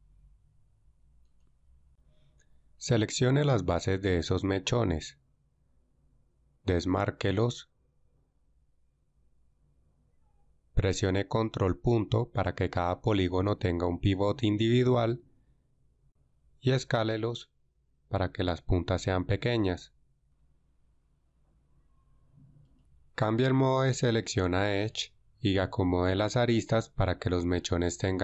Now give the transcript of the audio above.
Seleccione las bases de esos mechones. Desmárquelos. Presione control punto para que cada polígono tenga un pivote individual y escálelos para que las puntas sean pequeñas. Cambie el modo de selección a Edge y acomode las aristas para que los mechones tengan